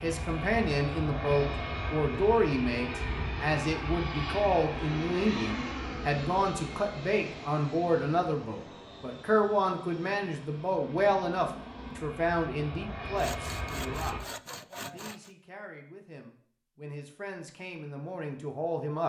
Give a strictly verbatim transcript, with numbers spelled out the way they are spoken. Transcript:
his companion in the boat, or dory mate, as it would be called in New England, had gone to cut bait on board another boat, but Kirwan could manage the boat well enough, which were found in deep clefts in the rock. These he carried with him when his friends came in the morning to haul him up.